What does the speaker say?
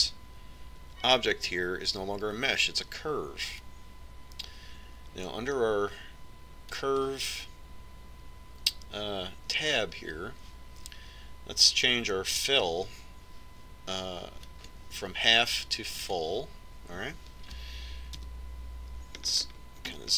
object here is no longer a mesh, it's a curve. Now under our curve tab here, let's change our fill from half to full. Alright, let's kind of